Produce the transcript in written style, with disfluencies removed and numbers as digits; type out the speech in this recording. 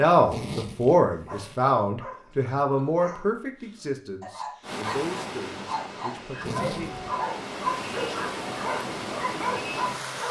Now, the form is found to have a more perfect existence in those things which participate